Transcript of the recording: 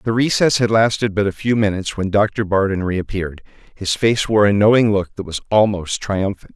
The recess had lasted but a few minutes when Dr. Barton reappeared. His face wore a knowing look that was almost triumphant.